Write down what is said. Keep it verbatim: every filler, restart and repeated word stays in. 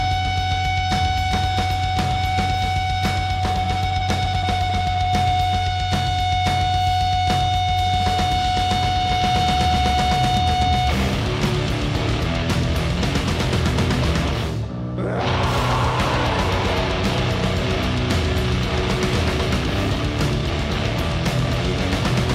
(no speech)